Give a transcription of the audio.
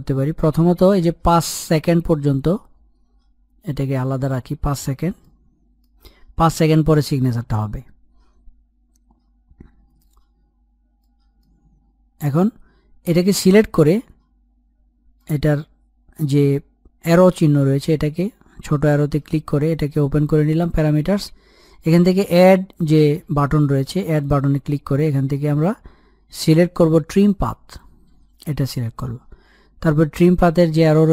করতে পারি। প্রথমত এই যে 5 সেকেন্ড পর্যন্ত এটাকে আলাদা রাখি, 5 সেকেন্ড পরে সিগনেচারটা হবে। এখন এটাকে সিলেক্ট করে এটার যে অ্যারো চিহ্ন রয়েছে এটাকে ছোট অ্যারোতে ক্লিক করে এটাকে ওপেন করে নিলাম প্যারামিটারস। এখান থেকে অ্যাড যে বাটন রয়েছে অ্যাড বাটনে ক্লিক করে এখান থেকে আমরা সিলেক্ট করব ট্রিম পাথ, এটা সিলেক্ট করব। তারপর ট্রিম পাথের যে অ্যারো